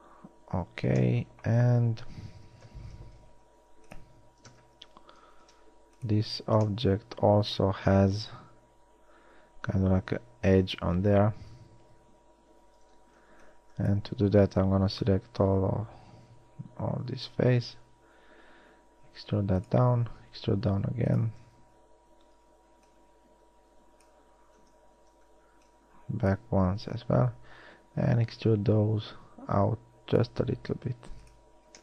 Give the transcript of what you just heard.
Okay, and this object also has kind of like an edge on there, and to do that I'm gonna select all this face, extrude that down, extrude down again, back once as well, and extrude those out just a little bit.